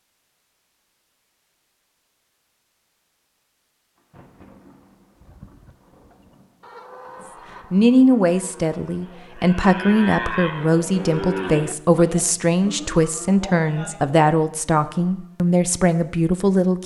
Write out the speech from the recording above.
Knitting away steadily and puckering up her rosy dimpled face over the strange twists and turns of that old stocking, there sprang a beautiful little